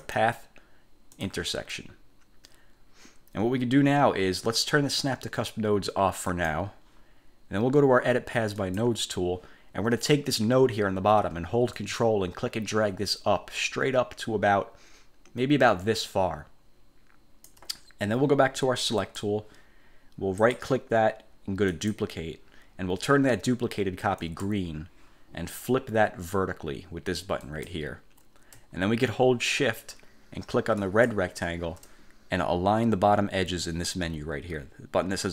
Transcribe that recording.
path intersection. And what we can do now is let's turn the snap to cusp nodes off for now. And then we'll go to our edit paths by nodes tool, and we're going to take this node here on the bottom and hold control and click and drag this up, straight up to about, maybe about this far. And then we'll go back to our select tool. We'll right click that and go to duplicate. And we'll turn that duplicated copy green and flip that vertically with this button right here. And then we could hold shift and click on the red rectangle and align the bottom edges in this menu right here. The button that says